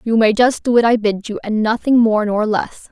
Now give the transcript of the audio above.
You may just do what I bid you, and nothing more nor less.